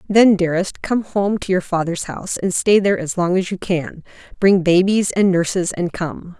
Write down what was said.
Then, dearest, come home to your father's house and stay there as long as you can. Bring babies and nurses and come.